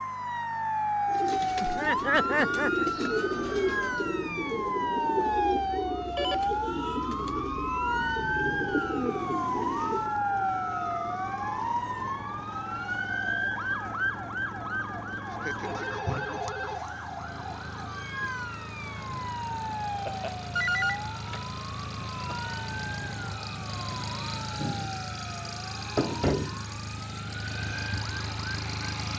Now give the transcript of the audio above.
(no speech)